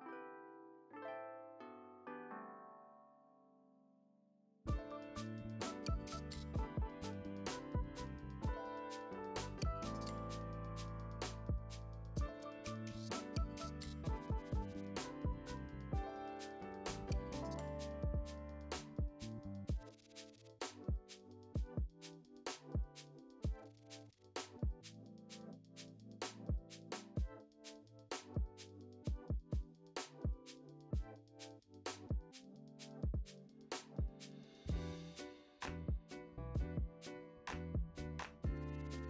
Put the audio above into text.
(no speech)